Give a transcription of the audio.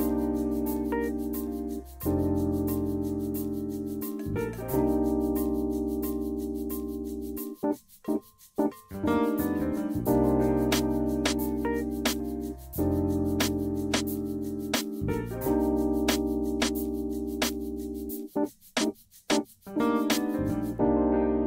(no speech)